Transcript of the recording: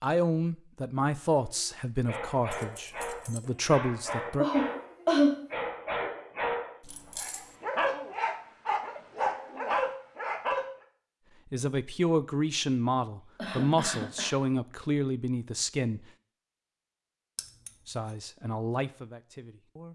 I own that my thoughts have been of Carthage and of the troubles that is of a pure Grecian model, the muscles showing up clearly beneath the skin, size, and a life of activity.